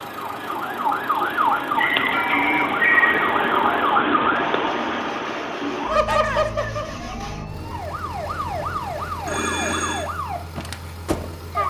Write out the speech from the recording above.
(no speech)